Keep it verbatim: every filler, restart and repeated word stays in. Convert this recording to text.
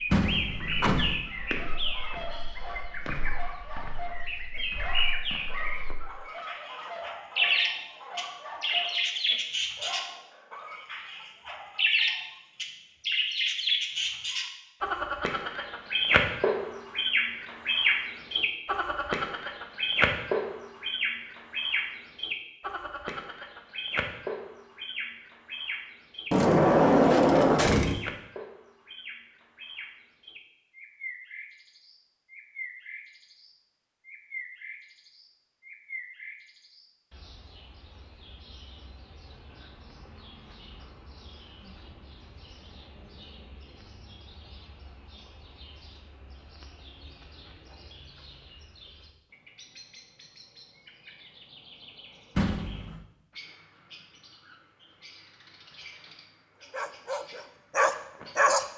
(no speech)